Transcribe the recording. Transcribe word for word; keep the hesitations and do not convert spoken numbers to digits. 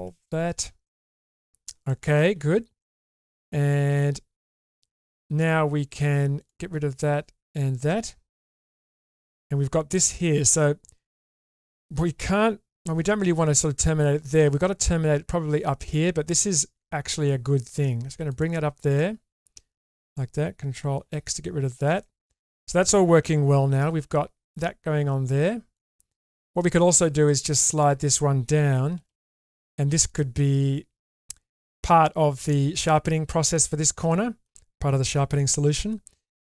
That. Okay, good. And now we can get rid of that and that. And we've got this here. So we can't, well, we don't really want to sort of terminate it there. We've got to terminate it probably up here, but this is actually a good thing. It's going to bring that up there like that. Control X to get rid of that. So that's all working well now. We've got that going on there. What we could also do is just slide this one down, and this could be part of the sharpening process for this corner, part of the sharpening solution.